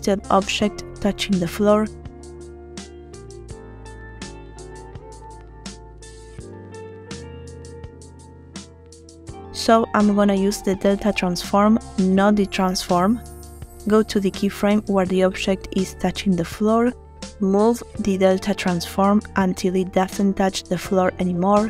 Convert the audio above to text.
an object touching the floor. So I'm gonna use the delta transform, not the transform. Go to the keyframe where the object is touching the floor, move the delta transform until it doesn't touch the floor anymore,